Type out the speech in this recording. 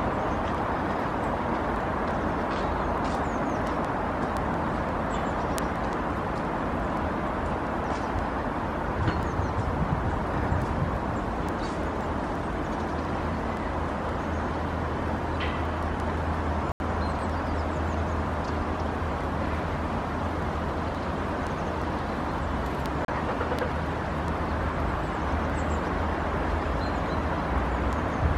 (no speech)